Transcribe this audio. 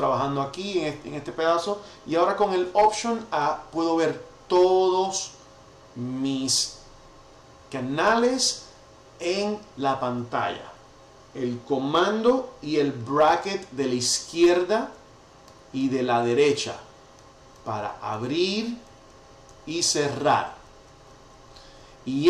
trabajando aquí en este pedazo, y ahora con el Option A puedo ver todos mis canales en la pantalla. El comando y el bracket de la izquierda y de la derecha para abrir y cerrar. Y